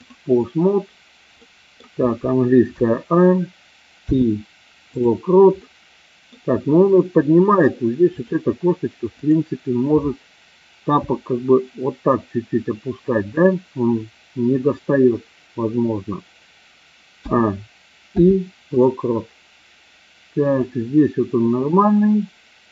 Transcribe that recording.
Smooth. Так, английская A, и Lockroad. Так, ну он вот поднимается. Здесь вот эта косточка, в принципе, может тапок как бы вот так чуть-чуть опускать, да? Он не достает, возможно. И Lockroad. Так, здесь вот он нормальный.